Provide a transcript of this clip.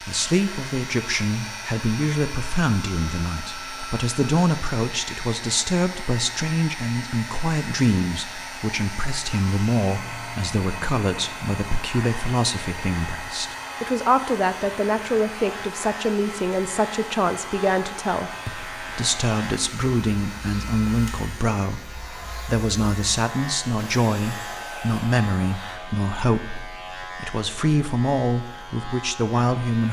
The sleep of the Egyptian had been usually profound during the night, but as the dawn approached it was disturbed by strange and unquiet dreams which impressed him the more as they were colored by the peculiar philosophy they embraced. It was after that the natural effect of such a meeting and such a chance began to tell. Disturbed its brooding and unwrinkled brow, there was neither sadness nor joy, nor memory nor hope. It was free from all with which the wild human